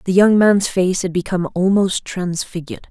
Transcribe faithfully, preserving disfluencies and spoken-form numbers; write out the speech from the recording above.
The young man's face had become almost transfigured.